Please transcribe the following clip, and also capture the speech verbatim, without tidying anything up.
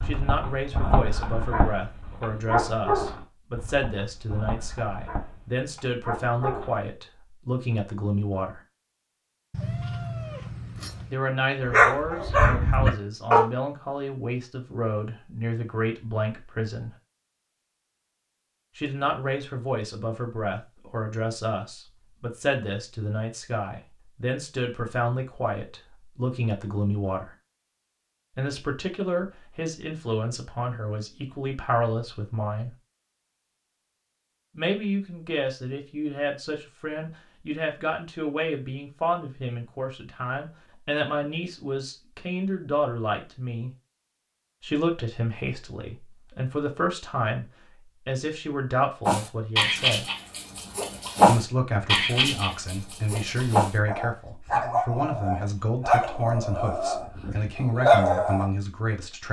She did not raise her voice above her breath, or address us, but said this to the night sky, then stood profoundly quiet, looking at the gloomy water. There were neither doors nor houses on the melancholy waste of road near the great blank prison. She did not raise her voice above her breath, or address us, but said this to the night sky, then stood profoundly quiet, looking at the gloomy water. In this particular, his influence upon her was equally powerless with mine. Maybe you can guess that if you'd had such a friend, you'd have gotten to a way of being fond of him in course of time, and that my niece was kinder daughter-like to me. She looked at him hastily, and for the first time, as if she were doubtful of what he had said. You must look after forty oxen, and be sure you are very careful, for one of them has gold-tipped horns and hoofs, and the king reckons it among his greatest treasures.